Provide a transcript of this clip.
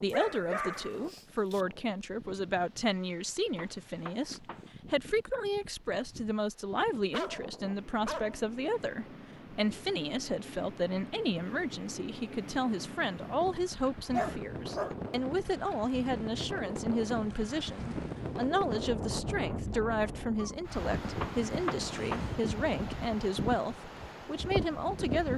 The elder of the two, for Lord Cantrip was about 10 years senior to Phineas, had frequently expressed the most lively interest in the prospects of the other, and Phineas had felt that in any emergency he could tell his friend all his hopes and fears, and with it all he had an assurance in his own position, a knowledge of the strength derived from his intellect, his industry, his rank, and his wealth, which made him altogether